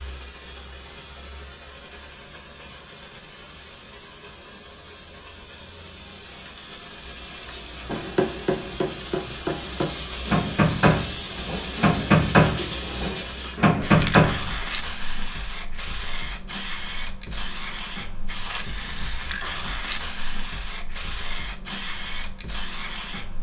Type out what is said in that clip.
(no speech)